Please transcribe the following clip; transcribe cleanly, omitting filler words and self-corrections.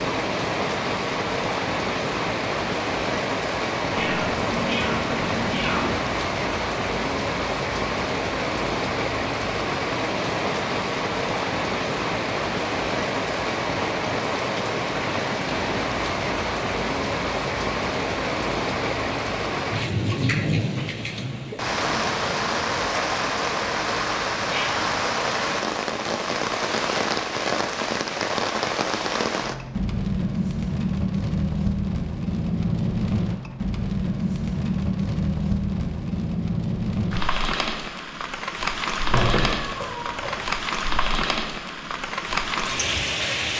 (no speech)